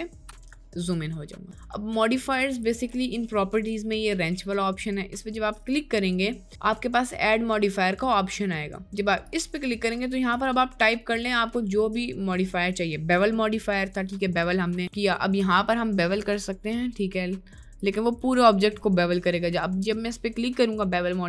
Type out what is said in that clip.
Zoom in हो जाऊंगा। अब मॉडिफायर्स बेसिकली इन प्रॉपर्टीज़ में ये रेंच वाला ऑप्शन है, इस पर जब आप क्लिक करेंगे आपके पास ऐड मॉडिफायर का ऑप्शन आएगा। जब आप इस पर क्लिक करेंगे तो यहाँ पर अब आप टाइप कर लें आपको जो भी मॉडिफायर चाहिए। बेवल मॉडिफायर था, ठीक है, बेवल हमने किया। अब यहाँ पर हम बेवल कर सकते हैं, ठीक है, लेकिन वो पूरे ऑब्जेक्ट को बेवल करेगा। जब मैं इस पर क्लिक करूँगा बेवल